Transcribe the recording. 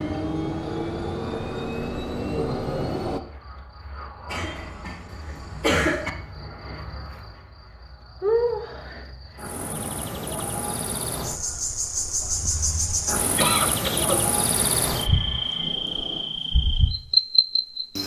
(no speech)